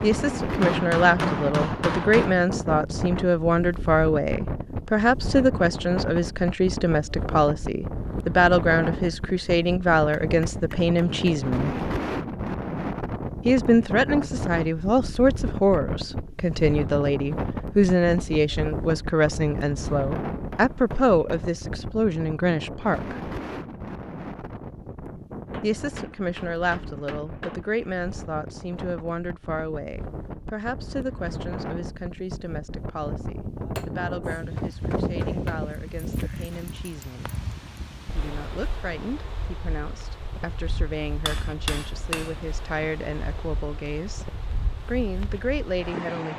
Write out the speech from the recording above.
The Assistant Commissioner laughed a little, but the great man's thoughts seemed to have wandered far away, perhaps to the questions of his country's domestic policy, the battleground of his crusading valor against the Panem Cheeseman. "He has been threatening society with all sorts of horrors," continued the lady, whose enunciation was caressing and slow, "apropos of this explosion in Greenwich Park." The Assistant Commissioner laughed a little, but the great man's thoughts seemed to have wandered far away, perhaps to the questions of his country's domestic policy, the battleground of his crusading valor against the Panem Cheeseman. "You do not look frightened," he pronounced, after surveying her conscientiously with his tired and equable gaze. Green, the great lady, had only